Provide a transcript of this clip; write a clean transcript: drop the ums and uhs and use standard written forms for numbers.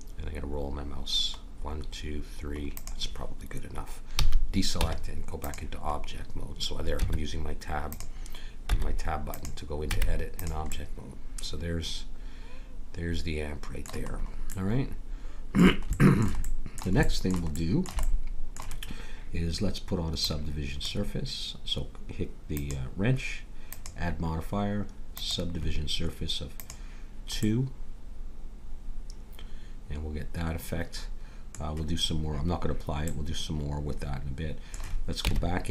And I'm going to roll my mouse. 1, 2, 3. That's probably good enough. Deselect and go back into object mode. So there, I'm using my tab button to go into edit and object mode. So there's the amp right there. All right. The next thing we'll do is let's put on a subdivision surface. So hit the wrench, add modifier, subdivision surface of 2, and we'll get that effect. We'll do some more. I'm not going to apply it. We'll do some more with that in a bit. Let's go back